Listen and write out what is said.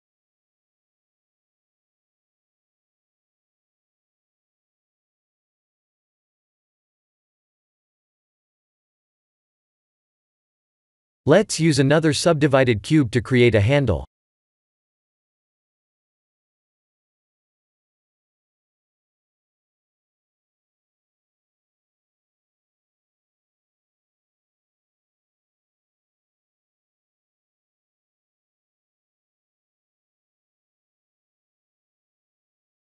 Let's use another subdivided cube to create a handle.